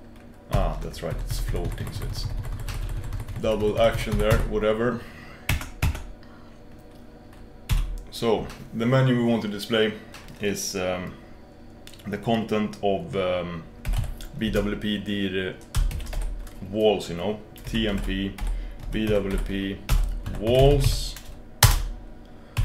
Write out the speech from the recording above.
Ah, that's right, it's floating, so it's double action there, whatever. So, the menu we want to display is the content of BWP dir walls, you know, TMP, BWP walls,